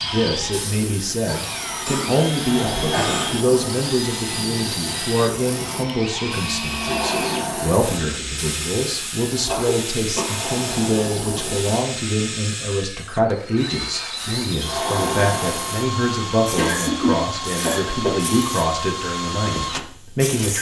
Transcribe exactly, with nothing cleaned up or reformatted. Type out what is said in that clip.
This, it may be said, can only be applicable to those members of the community who are in humble circumstances. Wealthier individuals will display tastes akin to those which belong to them in aristocratic ages. Indians, from the fact that many herds of buffalo have crossed and repeatedly recrossed it during the night, making the